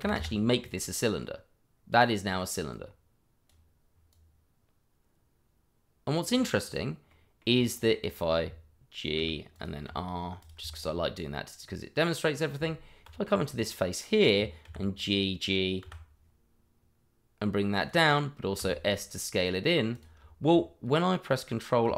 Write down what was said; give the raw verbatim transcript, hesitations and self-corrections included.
I can actually make this a cylinder. That is now a cylinder. And what's interesting is that if I G and then R, just because I like doing that because it demonstrates everything, if I come into this face here and G, G, and bring that down, but also S to scale it in, well, when I press Control